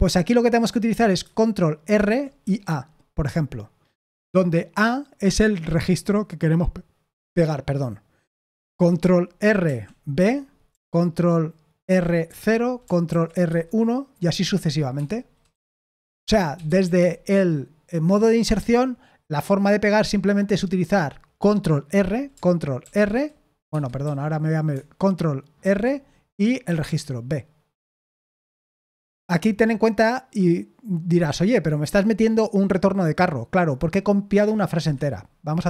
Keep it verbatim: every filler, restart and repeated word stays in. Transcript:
Pues aquí lo que tenemos que utilizar es control R y A, por ejemplo, donde A es el registro que queremos pegar, perdón. control R B, control R cero, control R uno y así sucesivamente. O sea, desde el modo de inserción, la forma de pegar simplemente es utilizar control R, control R, bueno, perdón, ahora me voy a meter control R y el registro B. Aquí ten en cuenta y dirás, oye, pero me estás metiendo un retorno de carro. Claro, porque he copiado una frase entera. Vamos a